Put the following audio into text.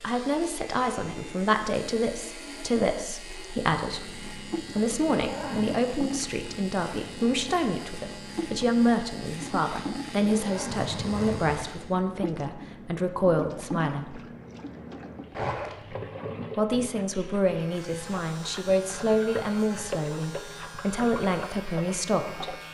I had never set eyes on him from that day to this, he added. And this morning, when he opened the street in Derby, whom should I meet with him but young Merton and his father? Then his host touched him on the breast with one finger and recoiled, smiling. While these things were brewing in Edith's mind, she rode slowly and more slowly, until at length her pony stopped.